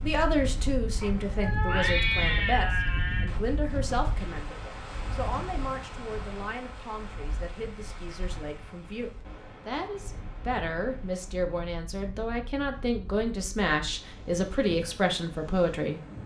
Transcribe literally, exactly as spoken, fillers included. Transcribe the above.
The others, too, seemed to think the wizard's plan the best, and Glinda herself commended it. So on they marched toward the line of palm trees that hid the Skeezers' lake from view. That is better, Miss Dearborn answered, though I cannot think going to smash is a pretty expression for poetry.